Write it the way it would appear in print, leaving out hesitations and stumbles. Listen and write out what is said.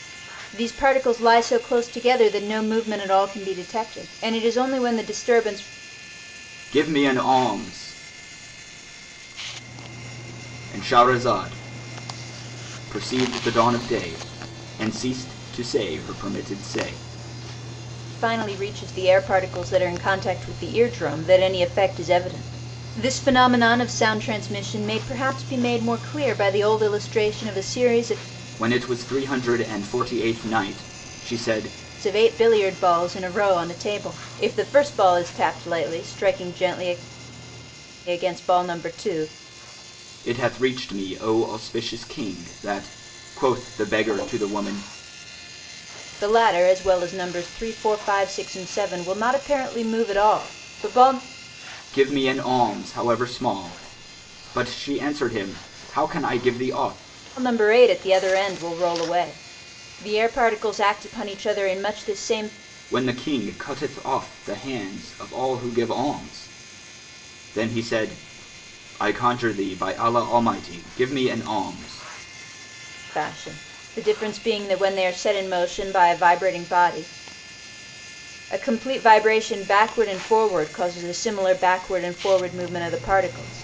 These particles lie so close together that no movement at all can be detected, and it is only when the disturbance... Give me an alms. And Shahrazad perceived the dawn of day, and ceased to say her permitted say. Finally reaches the air particles that are in contact with the eardrum, that any effect is evident. This phenomenon of sound transmission may perhaps be made more clear by the old illustration of a series of... When it was 348th night, she said, of 8 billiard balls in a row on a table. If the first ball is tapped lightly, striking gently against ball number 2, it hath reached me, O auspicious king, that, quoth the beggar to the woman, the latter, as well as numbers 3, 4, 5, 6, and 7, will not apparently move at all, but ball... Give me an alms, however small. But she answered him, how can I give thee aught? Number 8 at the other end will roll away. The air particles act upon each other in much the same... When the king cutteth off the hands of all who give alms. Then he said, I conjure thee by Allah Almighty, give me an alms. Fashion. The difference being that when they are set in motion by a vibrating body, a complete vibration backward and forward causes a similar backward and forward movement of the particles.